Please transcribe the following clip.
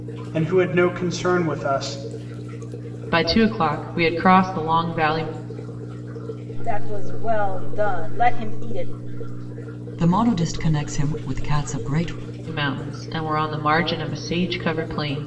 and who had no concern with us. By 2 o'clock, we had crossed the long valley. That was well done. Let him eat it. The monodist connects him with cats of great mountains, and we're on the margin of a sage-covered plain.